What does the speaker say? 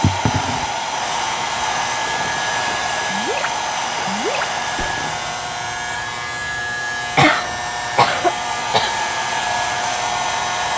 (no speech)